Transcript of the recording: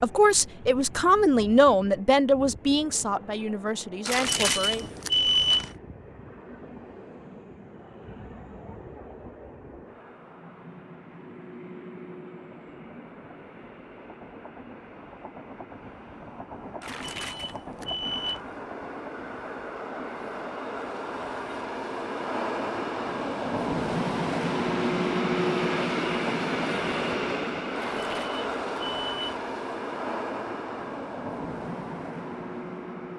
Of course, it was commonly known that Benda was being sought by universities and corporations.